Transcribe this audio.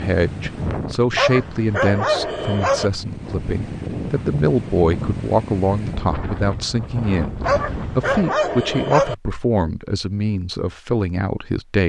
hedge, so shapely and dense from incessant clipping that the mill boy could walk along the top without sinking in, a feat which he often performed as a means of filling out his day